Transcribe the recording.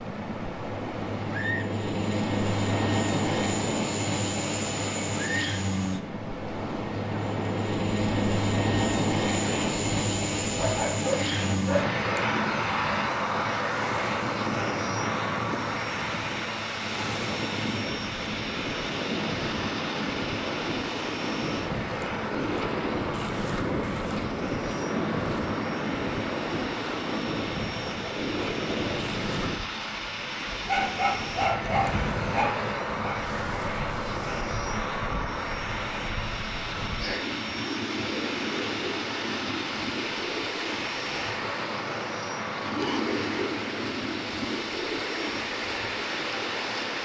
(no speech)